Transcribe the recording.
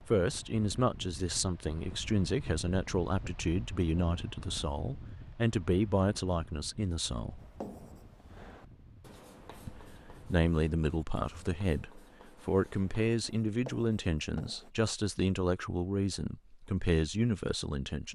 First, inasmuch as this something extrinsic has a natural aptitude to be united to the soul, and to be by its likeness in the soul, namely the middle part of the head, for it compares individual intentions just as the intellectual reason compares universal intentions.